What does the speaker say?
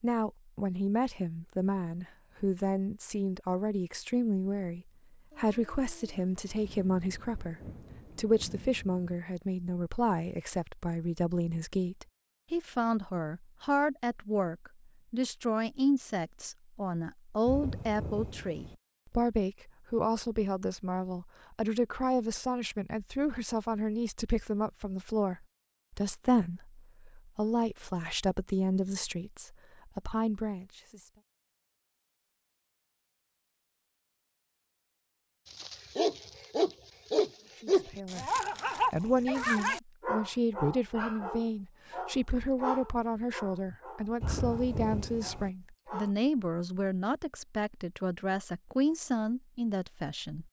Now when he met him, the man, who then seemed already extremely weary, had requested him to take him on his crupper, to which the fishmonger had made no reply except by redoubling his gait. He found her hard at work destroying insects on an old apple tree. Barbaik, who also beheld this marvel, uttered a cry of astonishment and threw herself on her knees to pick them up from the floor. Just then a light flashed up at the end of the streets, a pine branch suspended. She was paler, and one evening, when she had waited for him in vain, she put her water pot on her shoulder and went slowly down to the spring. The neighbors were not expected to address a queen's son in that fashion.